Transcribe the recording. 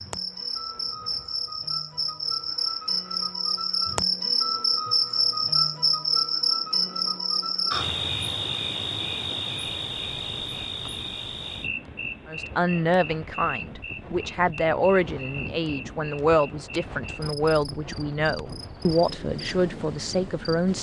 Most unnerving kind, which had their origin in an age when the world was different from the world which we know. Watford should, for the sake of her own